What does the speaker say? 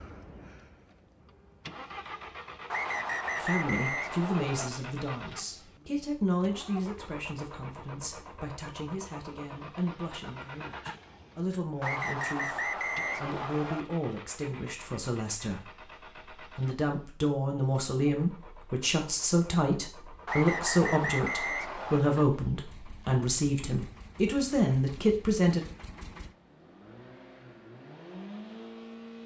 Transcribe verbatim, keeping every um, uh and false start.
Family through the mazes of the dance. Kit acknowledged these expressions of confidence by touching his hat again and blushing very much. A little more, in truth, and it will be all extinguished for Sir Leicester, and the damp door in the mausoleum, which shuts so tight and looks so obdurate, will have opened and received him. It was then that Kit presented